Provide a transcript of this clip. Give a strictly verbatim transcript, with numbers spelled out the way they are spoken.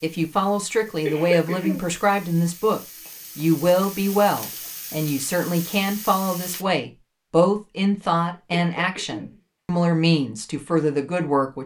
If you follow strictly the way of living prescribed in this book, you will be well, and you certainly can follow this way, both in thought and action, similar means to further the good work which